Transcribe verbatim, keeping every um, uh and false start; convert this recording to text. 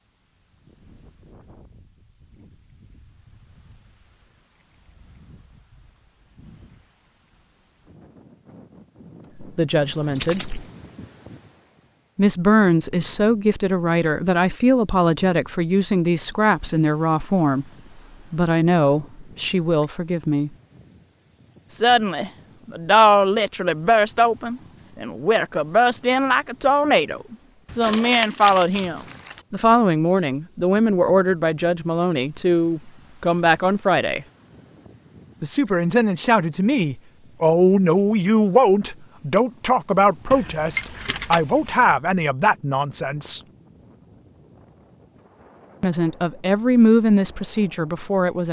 The judge lamented. Miss Burns is so gifted a writer that I feel apologetic for using these scraps in their raw form, but I know she will forgive me. Suddenly, the door literally burst open, and Whitaker burst in like a tornado. Some men followed him. The following morning, the women were ordered by Judge Maloney to come back on Friday. The superintendent shouted to me, "Oh, no, you won't. Don't talk about protest. I won't have any of that nonsense." Of every move in this procedure before it was